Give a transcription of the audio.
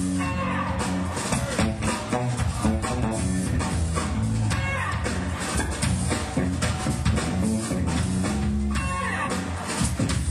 (no speech)